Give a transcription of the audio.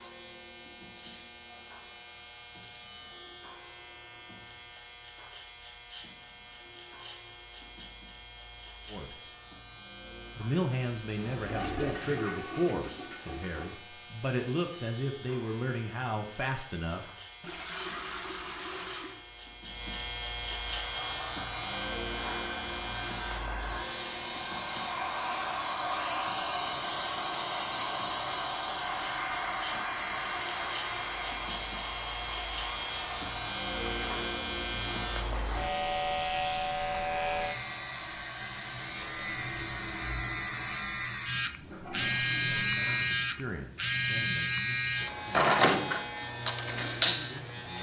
The mill hands may never have pulled trigger before, said Harry, but it looks as if they were learning how fast enough. Experience.